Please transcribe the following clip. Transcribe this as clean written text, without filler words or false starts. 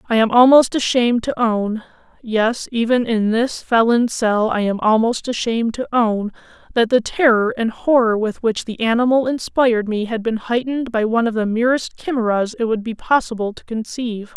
I am almost ashamed to own, yes, even in this felon's cell I am almost ashamed to own, that the terror and horror with which the animal inspired me had been heightened by one of the merest chimeras it would be possible to conceive.